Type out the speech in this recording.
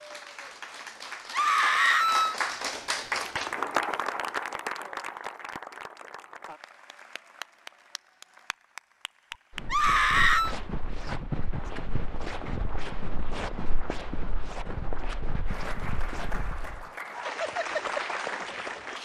(no speech)